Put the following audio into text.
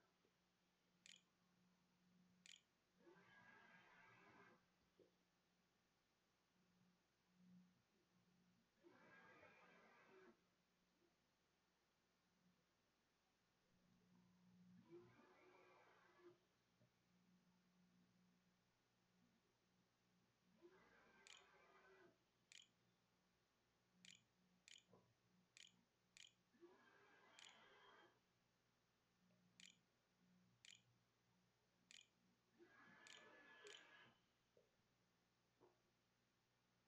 (no speech)